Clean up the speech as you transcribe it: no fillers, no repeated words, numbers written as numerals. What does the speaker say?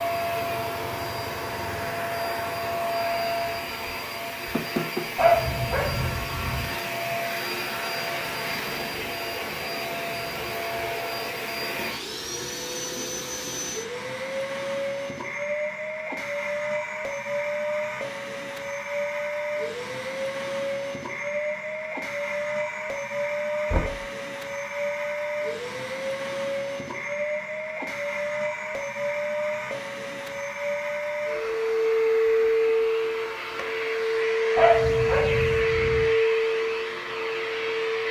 (no speech)